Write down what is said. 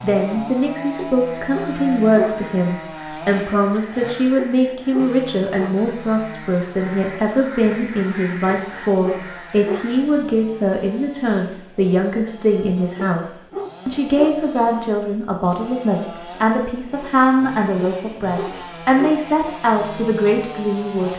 Then the Nix's book counting words to him, and promised that she would make him richer and more prosperous than he had ever been in his life before, if he would give her in return the youngest thing in his house. She gave her grandchildren a bottle of milk, and a piece of ham and a loaf of bread, and they set out for the great green wood.